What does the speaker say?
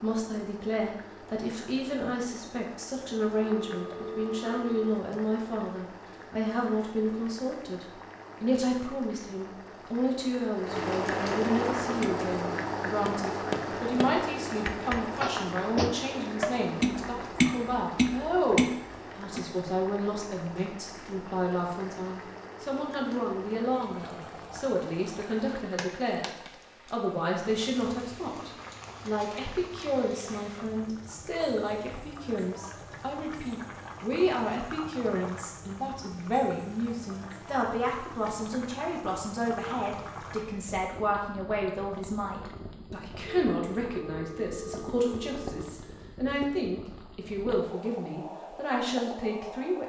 Must I declare that if even I suspect such an arrangement between Chanlouineau and my father, I have not been consulted, and yet I promised him only 2 hours ago that I would never see you again. Granted, but he might easily become the fashion by only changing his name to that of Colbert. Oh, that is what I will not admit, replied La Fontaine. Someone had rung the alarm bell, so at least the conductor had declared. Otherwise they should not have stopped. Like Epicurus, my friend, still like Epicurus. I repeat, we are Epicureans, and that is very amusing. There'll be apple blossoms and cherry blossoms overhead, Dickon said, working away with all his might. I cannot recognise this as a court of justice, and I think, if you will forgive me, that I shall take 3 ways.